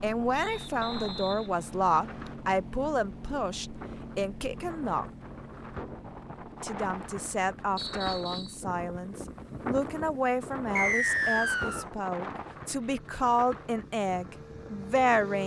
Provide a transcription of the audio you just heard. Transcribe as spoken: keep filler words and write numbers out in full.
And when I found the door was locked, I pulled and pushed and kicked and knocked. Tidamti said after a long silence, looking away from Alice as he spoke. To be called an egg. Very